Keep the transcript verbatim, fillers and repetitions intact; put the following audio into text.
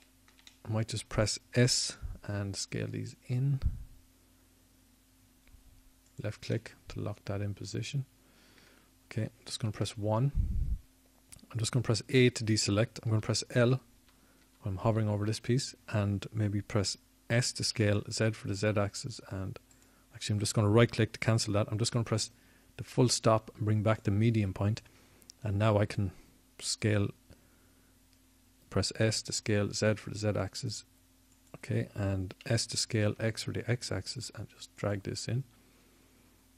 I might just press S and scale these in. Left click to lock that in position. Okay, I'm just going to press one. I'm just going to press A to deselect. I'm going to press L when I'm hovering over this piece, and maybe press S to scale, Z for the Z axis, and actually I'm just going to right click to cancel that. I'm just going to press the full stop and bring back the median point, and now I can scale, press S to scale Z for the Z axis, okay, and S to scale X for the X axis, and just drag this in.